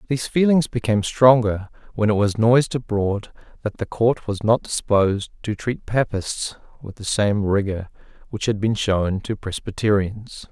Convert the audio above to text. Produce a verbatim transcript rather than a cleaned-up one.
These feelings became stronger when it was noised abroad that the court was not disposed to treat Papists with the same rigour which had been shown to Presbyterians.